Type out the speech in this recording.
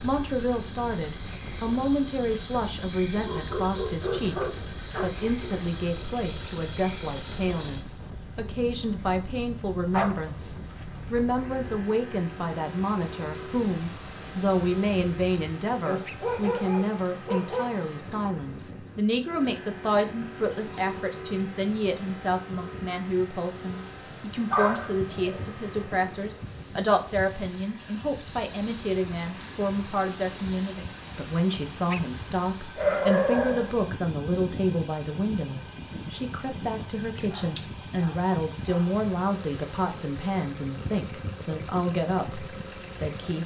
Montraville started. A momentary flush of resentment crossed his cheek, but instantly gave place to a death-like paleness, occasioned by painful remembrance awakened by that monitor whom, though we may in vain endeavor, we can never entirely silence. The Negro makes 1,000 fruitless efforts to insinuate himself amongst men who repulse him. He conforms to the taste of his oppressors, adopts their opinions, and hopes by imitating them to form a part of their community. But when she saw him stop and finger the books on the little table by the window, she crept back to her kitchen and rattled still more loudly the pots and pans in the sink. "Said I'll get up," said Keith.